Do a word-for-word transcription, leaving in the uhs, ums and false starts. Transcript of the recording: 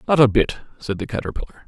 "Not a bit," said the Caterpillar.